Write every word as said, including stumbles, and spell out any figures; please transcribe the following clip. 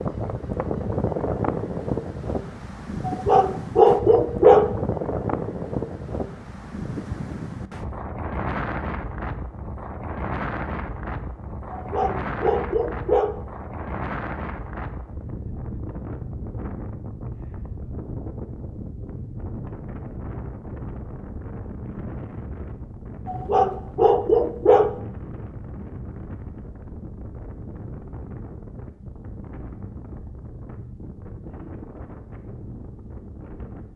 (no speech)